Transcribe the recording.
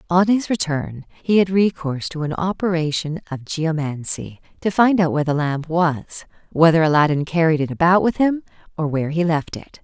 On his return, he had recourse to an operation of geomancy to find out where the lamp was, whether Aladdin carried it about with him, or where he left it.